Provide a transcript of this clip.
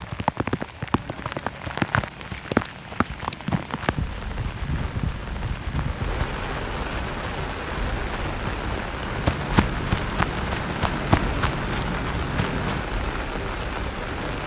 (no speech)